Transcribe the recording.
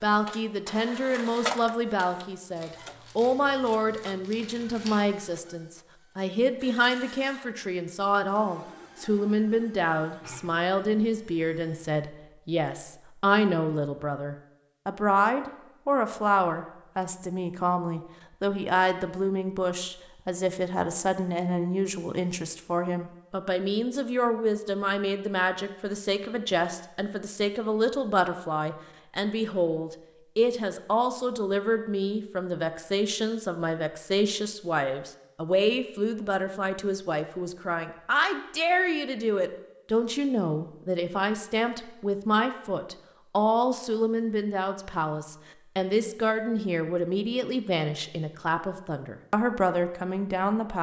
Balki, the tender and most lovely Balki, said, "O my lord and regent of my existence, I hid behind the camphor tree and saw it all." Suleiman bin Daud smiled in his beard and said, "Yes, I know, little brother." "A bride or a flower?" asked Dhimmi calmly, though he eyed the blooming bush as if it had a sudden and unusual interest for him. "But by means of your wisdom I made the magic for the sake of a jest and for the sake of a little butterfly, and behold, it has also delivered me from the vexations of my vexatious wives." Away flew the butterfly to his wife, who was crying, "I dare you to do it! Don't you know that if I stamped with my foot all Suleiman bin Daud's palace, and this garden here would immediately vanish in a clap of thunder?" Her brother, coming down the path